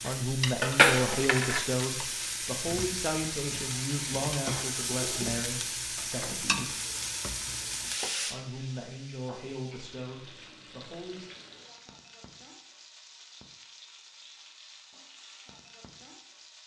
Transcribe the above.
on whom the angel of hail bestowed the holy salutation used long after to bless Mary, second Eve. On whom the angel of hail bestowed the holy...